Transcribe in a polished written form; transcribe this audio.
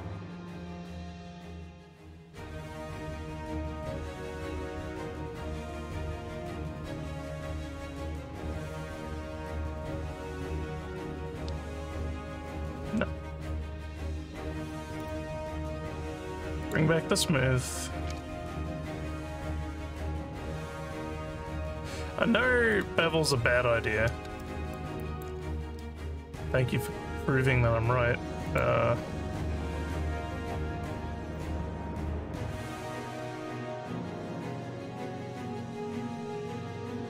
No. Bring back the smith. I know bevel's a bad idea. Thank you for proving that I'm right.